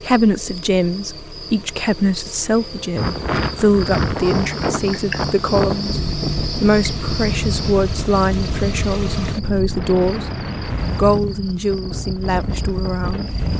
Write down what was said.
Cabinets of gems, each cabinet itself a gem, filled up with the intricacies of the columns. The most precious woods line the thresholds and compose the doors. Gold and jewels seem lavished all around.